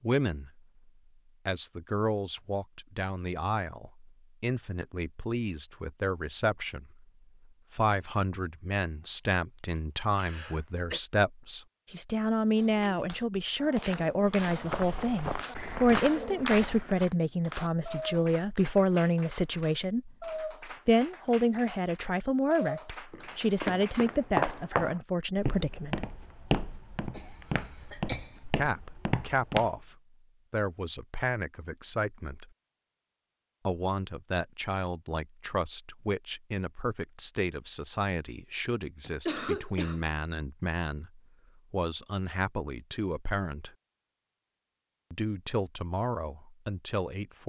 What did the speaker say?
Women, as the girls walked down the aisle, infinitely pleased with their reception. 500 men stamped in time with their steps. She's down on me now, and she'll be sure to think I organized the whole thing. For an instant, Grace regretted making the promise to Julia before learning the situation. Then, holding her head a trifle more erect, she decided to make the best of her unfortunate predicament. Cap off. There was a panic of excitement, a want of that childlike trust which, in a perfect state of society, should exist between man and man, was unhappily too apparent. Due till tomorrow, until 8:40.